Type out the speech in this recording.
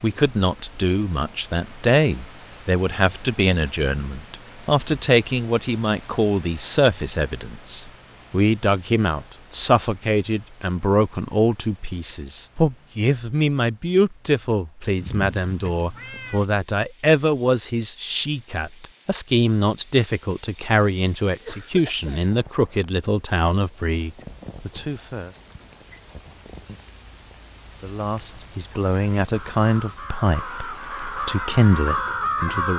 We could not do much that day. There would have to be an adjournment, after taking what he might call the surface evidence. We dug him out, suffocated and broken all to pieces. "Forgive me, my beautiful," pleads Madame Dor, "for that I ever was his she-cat." A scheme not difficult to carry into execution in the crooked little town of Brieg. The two first. The last is blowing at a kind of pipe to kindle it into the